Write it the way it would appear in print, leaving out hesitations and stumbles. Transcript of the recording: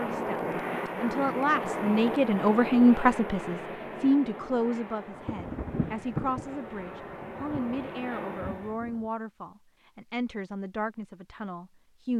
until at last the naked and overhanging precipices seem to close above his head as he crosses a bridge hung in mid-air over a roaring waterfall and enters on the darkness of a tunnel hewn